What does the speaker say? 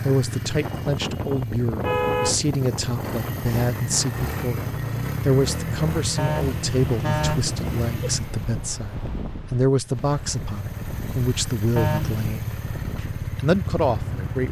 There was the tight-clenched old bureau, receding atop like a bad and secret portal. There was the cumbersome old table with twisted legs at the bedside. And there was the box upon it, in which the will had lain. And then cut off in a great